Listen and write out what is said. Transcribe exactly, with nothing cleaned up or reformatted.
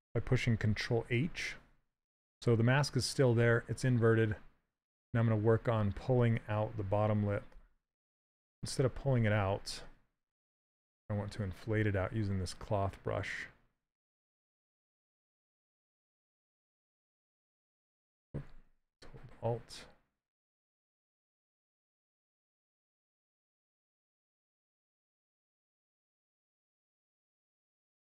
by pushing Control H. So the mask is still there, it's inverted. Now I'm going to work on pulling out the bottom lip. Instead of pulling it out, I want to inflate it out using this cloth brush. Hold Alt.